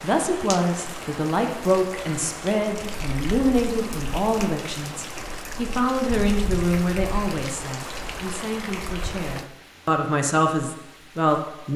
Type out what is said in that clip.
Thus it was that the light broke and spread and illuminated in all directions. He followed her into the room where they always sat and sank into a chair. I thought of myself as, well,